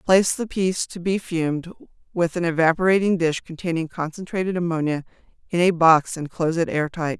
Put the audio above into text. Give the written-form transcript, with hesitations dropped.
Place the piece to be fumed with an evaporating dish containing concentrated ammonia in a box and close it airtight.